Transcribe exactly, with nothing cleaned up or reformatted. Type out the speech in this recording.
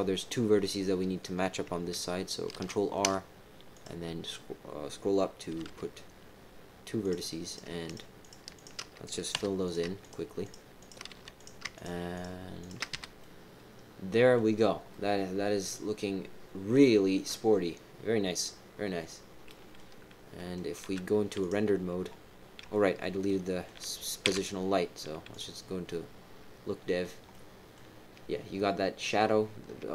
There's two vertices that we need to match up on this side, so Control R and then sc uh, scroll up to put two vertices, and let's just fill those in quickly. And there we go. That that is looking really sporty. Very nice, very nice. And if we go into a rendered mode, oh right, I deleted the positional light, so let's just go into look dev. Yeah, you got that shadow.